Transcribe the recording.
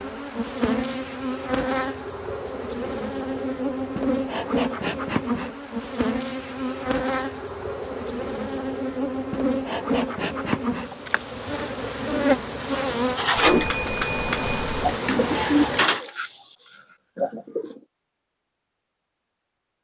(no speech)